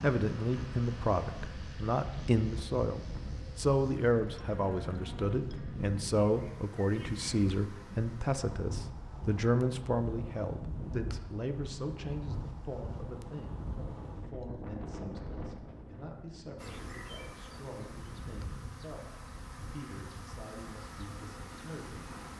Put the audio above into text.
evidently in the product, not in the soil. So the Arabs have always understood it, and so, according to Caesar and Tacitus, the Germans formerly held that labor so changes the form of a thing, form and substance, cannot be separate without a strong thing itself. Either society must be disintegrated,